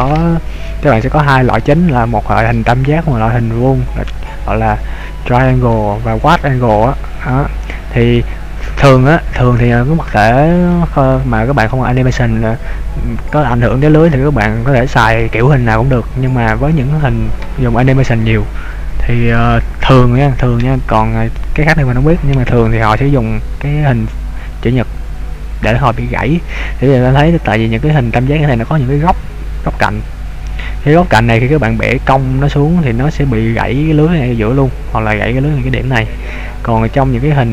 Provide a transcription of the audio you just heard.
các bạn sẽ có hai loại chính là một loại hình tam giác, một loại hình vuông, gọi là triangle và quad angle á. Thì thường thì cái mặt thể mà các bạn không có animation có ảnh hưởng đến lưới thì các bạn có thể xài kiểu hình nào cũng được, nhưng mà với những hình dùng animation nhiều thì thường nha, còn cái khác thì mình không biết, nhưng mà thường thì họ sẽ dùng cái hình chữ nhật để họ bị gãy. Thì ta thấy tại vì những cái hình tam giác như thế này nó có những cái góc cạnh, cái góc cạnh này khi các bạn bẻ cong nó xuống thì nó sẽ bị gãy cái lưới này ở giữa luôn, hoặc là gãy cái lưới này cái điểm này. Còn trong những cái hình